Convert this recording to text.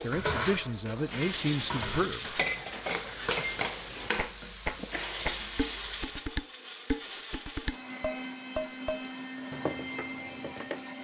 Their exhibitions of it may seem superb.